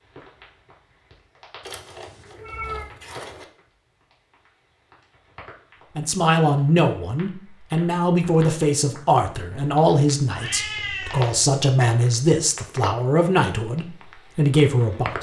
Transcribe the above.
and smile on no one, and now before the face of Arthur and all his knights, to call such a man as this the flower of knighthood, and he gave her a box.